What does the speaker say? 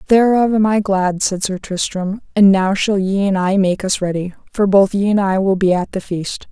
"Thereof am I glad," said Sir Tristram, "and now shall ye and I make us ready, for both ye and I will be at the feast."